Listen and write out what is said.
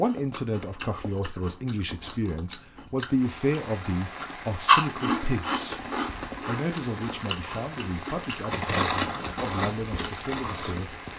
One incident of Cagliostro's English experience was the affair of the Arsenical Pigs, a notice of which may be found in the public advertisement of London of September the 3rd,